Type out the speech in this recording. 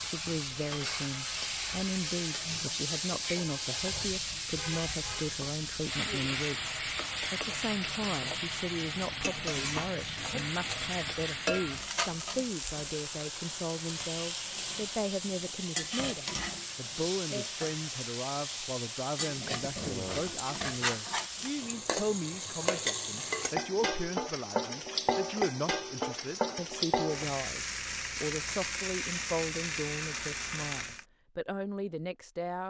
to grieve very soon, and indeed, if she had not been of the healthiest, could not have stood her own treatment many weeks. At the same time, he said he was not properly nourished and must have better food. Some thieves, I dare say, consoled themselves that they have never committed murder. The bull and his friends had arrived while the driver and conductor were both out on the road. Do you mean to tell me, Comrade Jackson, that your appearance belied you, that you were not interested? Of Sepia's eyes, or the softly enfolding dawn of her smile, but only the next hour